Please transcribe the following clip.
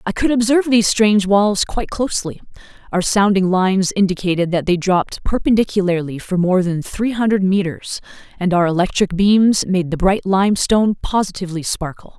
I could observe these strange walls quite closely. Our sounding lines indicated that they dropped perpendicularly for more than 300 meters, and our electric beams made the bright limestone positively sparkle.